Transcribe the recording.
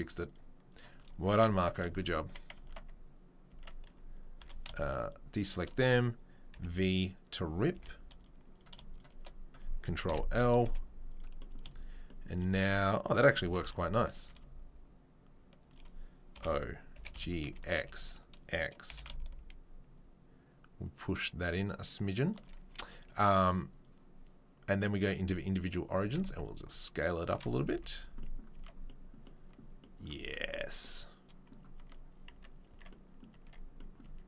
Fixed it. Well done, Marco. Good job. Deselect them. V to rip. Control L. And now, oh, that actually works quite nice. O, G, X, X. We'll push that in a smidgen. And then we go into the individual origins and we'll just scale it up a little bit. Yes.